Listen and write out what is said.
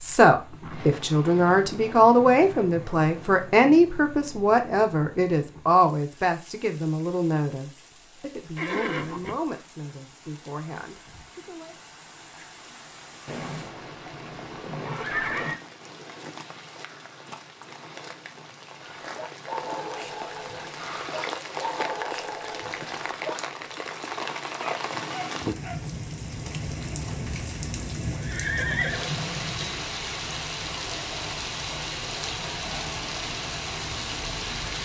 So, if children are to be called away from their play for any purpose whatever, it is always best to give them a little notice, if it be only a moment's notice beforehand.